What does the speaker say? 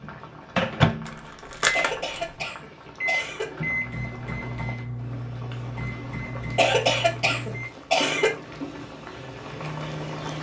(no speech)